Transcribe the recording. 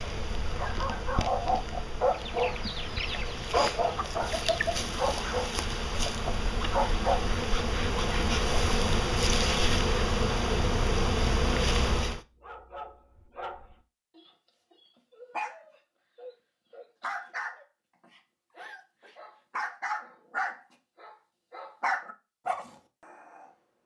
(no speech)